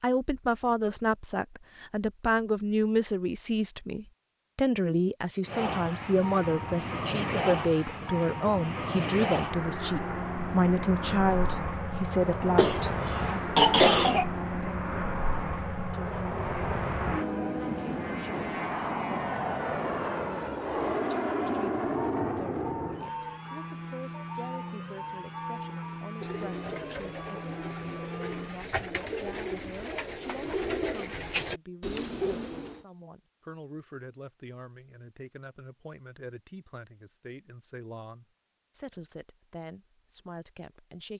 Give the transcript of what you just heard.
I opened my father's knapsack, and a pang of new misery seized me. Tenderly, as you sometimes see a mother press the cheek of her babe to her own, he drew them to his cheek. "My little child," he said at last. "Thank you, monsieur," said my father modestly. The Jackson Street car seemed very convenient. It was the first directly personal expression of honest gratitude she had ever received, and as she walked down the hill she longed to do something that would be really helpful to someone. Colonel Rufford had left the army and had taken up an appointment at a tea-planting estate in Ceylon. "Settles it, then," smiled Kemp, and shaking